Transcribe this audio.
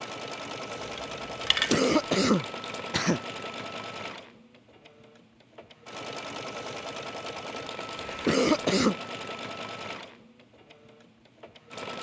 (no speech)